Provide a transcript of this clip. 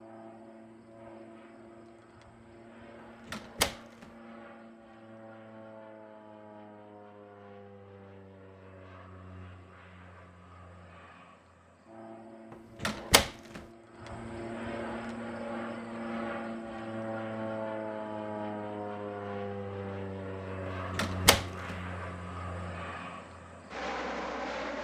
(no speech)